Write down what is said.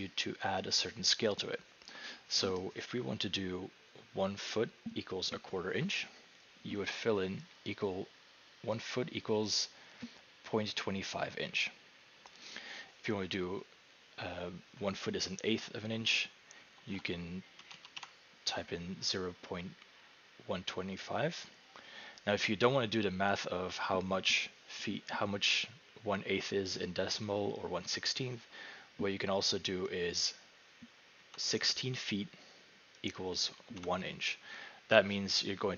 to add a certain scale to it. So if we want to do 1 foot equals 1/4 inch, you would fill in 1 foot equals 0.25 inch. If you want to do 1 foot is 1/8 of an inch, you can type in 0.125. Now, if you don't want to do the math of how much 1/8 is in decimal or 1/16, what you can also do is 16 feet equals 1 inch. That means you're going